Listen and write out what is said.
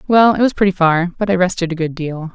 Well, it was pretty far, but I rested a good deal.